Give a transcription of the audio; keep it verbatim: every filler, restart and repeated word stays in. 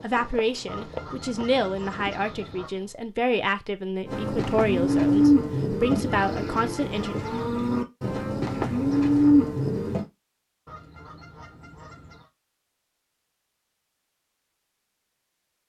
Evaporation, which is nil in the high Arctic regions and very active in the equatorial zones, brings about a constant inter-